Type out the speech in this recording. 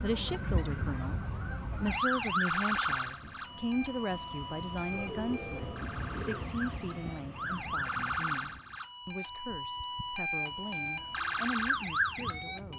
that a shipbuilder colonel, Meserve of New Hampshire, came to the rescue by designing a gun sled 16 feet in length and 5 in beam. It was cursed, Pepperrell blamed, and a mutinous spirit arose.